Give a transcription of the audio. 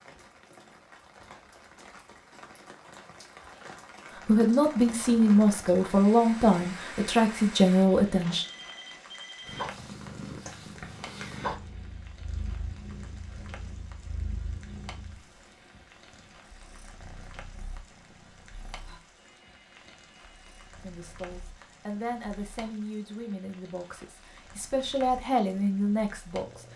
who had not been seen in Moscow for a long time, attracted general attention. In the stalls, and then at the semi-nude women in the boxes, especially at Helen in the next box,